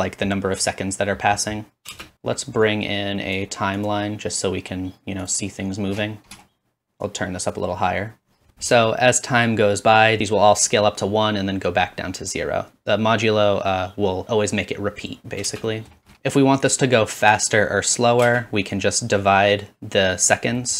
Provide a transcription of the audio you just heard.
like the number of seconds that are passing. Let's bring in a timeline just so we can, you know, see things moving. I'll turn this up a little higher. So as time goes by, these will all scale up to 1 and then go back down to 0. The modulo will always make it repeat, basically. If we want this to go faster or slower, we can just divide the seconds